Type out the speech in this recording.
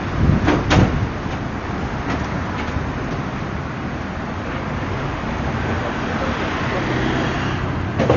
(no speech)